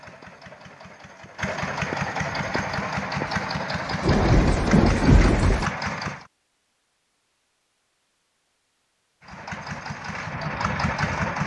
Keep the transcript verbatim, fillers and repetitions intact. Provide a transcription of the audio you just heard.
(no speech)